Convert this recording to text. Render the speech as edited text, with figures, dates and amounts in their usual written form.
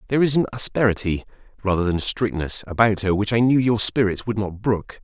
There is an asperity, rather than strictness, about her which I knew your spirits would not brook.